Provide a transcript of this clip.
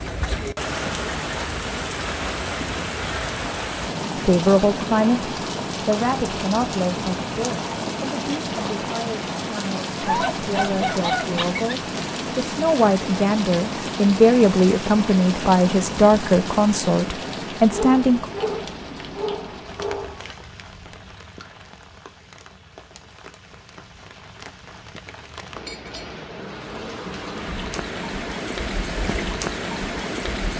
Favorable climate. The rabbit cannot live on the floor. In the deep and retired channels of the snow white gander, invariably accompanied by his darker consort, and standing